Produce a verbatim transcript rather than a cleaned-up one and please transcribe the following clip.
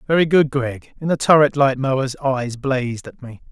Very good, Greg. And the turret light mower's eyes blazed at me.